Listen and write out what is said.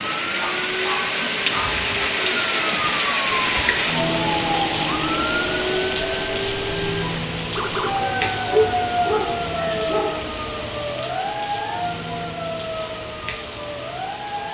(no speech)